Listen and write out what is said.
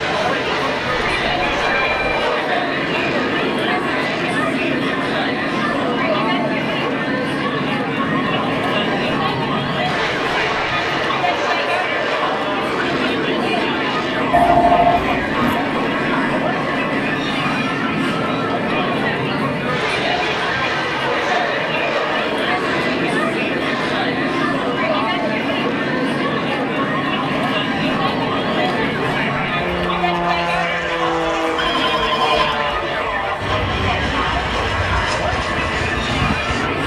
(no speech)